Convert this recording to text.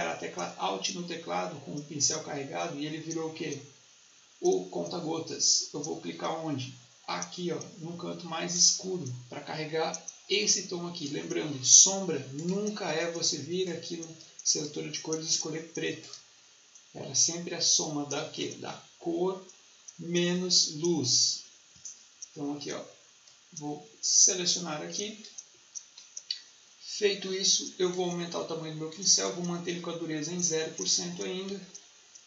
a tecla Alt no teclado com o pincel carregado e ele virou o quê? O conta-gotas. Eu vou clicar onde? Aqui, ó, no canto mais escuro, para carregar esse tom aqui. Lembrando, sombra nunca é você vir aqui no seletor de cores e escolher preto. Ela sempre é a soma da cor menos luz. Então aqui, ó, vou selecionar aqui. Feito isso, eu vou aumentar o tamanho do meu pincel, vou manter ele com a dureza em 0% ainda.